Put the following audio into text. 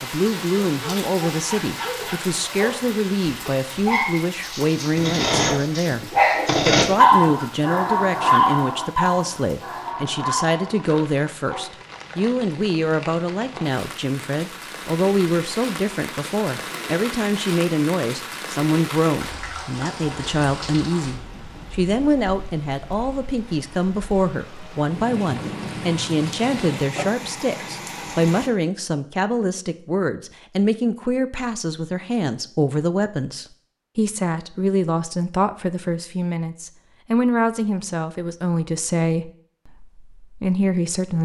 A blue gloom hung over the city, which was scarcely relieved by a few bluish, wavering lights here and there. But Trot knew the general direction in which the palace lay, and she decided to go there first. "You and we are about alike now, Jimfred, although we were so different before." Every time she made a noise, someone groaned, and that made the child uneasy. She then went out and had all the Pinkies come before her, one by one, and she enchanted their sharp sticks by muttering some cabalistic words and making queer passes with her hands over the weapons. He sat, really lost in thought for the first few minutes, and when rousing himself, it was only to say, "And here he certainly